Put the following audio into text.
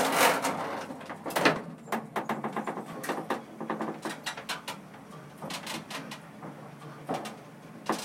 (no speech)